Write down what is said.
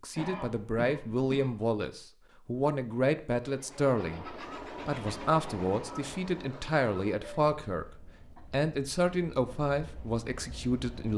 succeeded by the brave William Wallace, who won a great battle at Stirling, but was afterwards defeated entirely at Falkirk, and in 1305 was executed in